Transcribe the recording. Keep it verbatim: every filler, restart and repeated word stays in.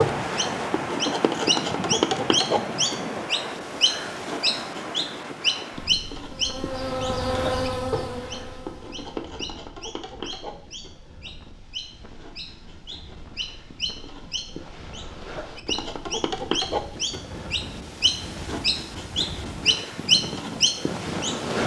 (no speech)